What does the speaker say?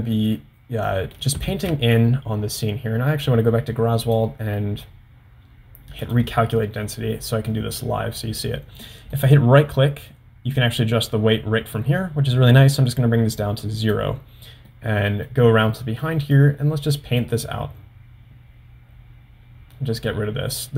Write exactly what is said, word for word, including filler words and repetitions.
be uh, just painting in on the scene here. And I actually want to go back to Graswald and hit recalculate density so I can do this live so you see it. If I hit right click, you can actually adjust the weight right from here, which is really nice. I'm just going to bring this down to zero and go around to behind here, and let's just paint this out. Just get rid of this.